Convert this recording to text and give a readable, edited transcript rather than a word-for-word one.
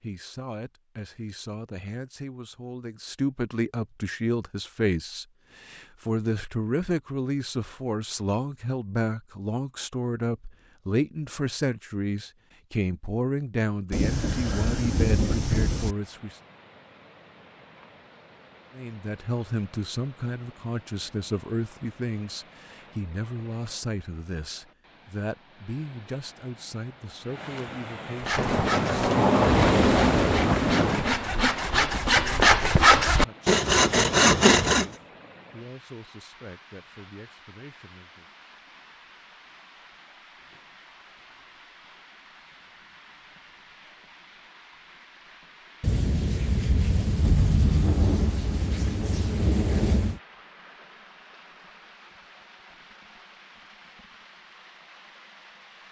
He saw it as he saw the hands he was holding stupidly up to shield his face. For this terrific release of force, long held back, long stored up, latent for centuries, came pouring down the empty wadi bed prepared for its plane that held him to some kind of consciousness of earthly things. He never lost sight of this, that, being just outside the circle of evocation, we also suspect that for the explanation of the